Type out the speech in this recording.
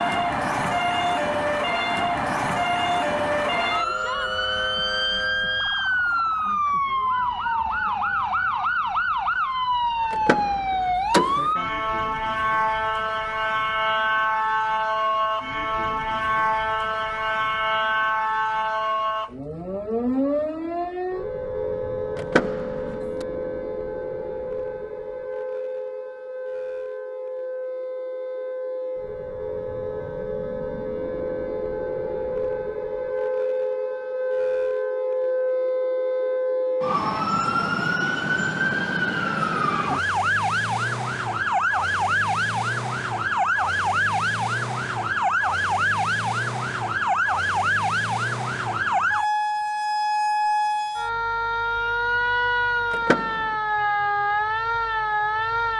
(no speech)